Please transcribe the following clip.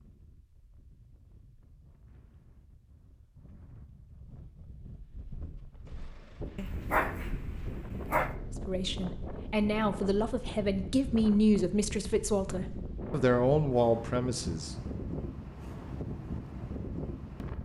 And now, for the love of heaven, give me news of Mistress Fitzwalter. Of their own walled premises.